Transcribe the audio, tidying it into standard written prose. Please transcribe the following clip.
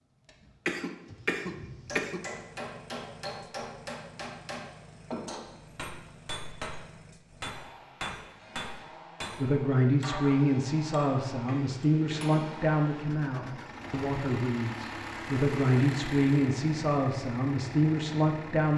With a grindy swing and seesaw of sound, the steamer slunk down the canal. The water reeds. With a grindy swing and seesaw of sound, the steamer slunk down